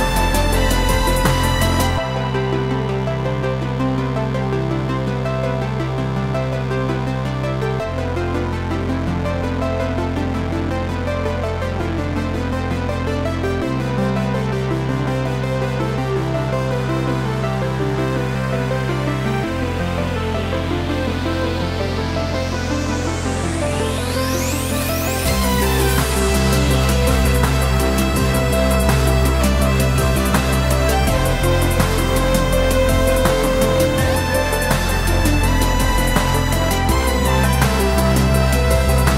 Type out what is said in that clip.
(no speech)